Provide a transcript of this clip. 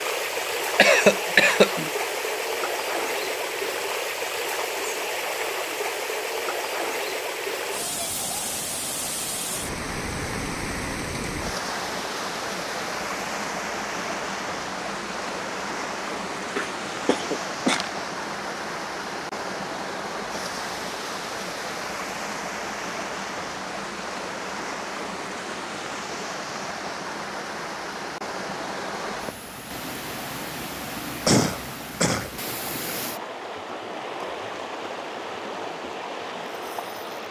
(no speech)